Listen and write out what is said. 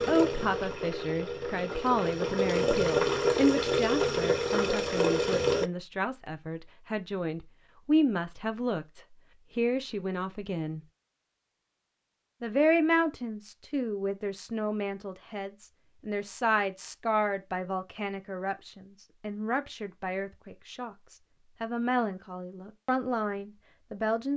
"Oh, Papa Fisher!" cried Polly with a merry peal, in which Jasper, untucking his lips in the Strauss effort, had joined. "We must have looked." Here she went off again. "The very mountains, too, with their snow-mantled heads, and their sides scarred by volcanic eruptions and ruptured by earthquake shocks, have a melancholy look. Front line, the Belgian